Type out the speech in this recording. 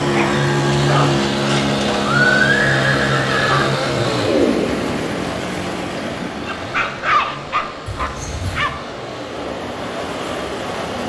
(no speech)